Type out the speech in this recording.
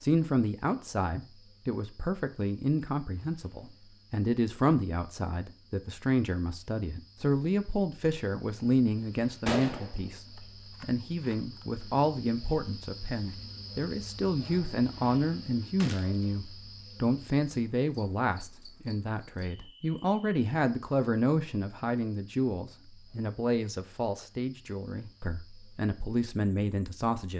Seen from the outside, it was perfectly incomprehensible, and it is from the outside that the stranger must study it. Sir Leopold Fischer was leaning against the mantelpiece, and heaving with all the importance of panic. There is still youth and honor and humor in you. Don't fancy they will last in that trade. You already had the clever notion of hiding the jewels in a blaze of false stage jewelry, and a policeman made into sausages.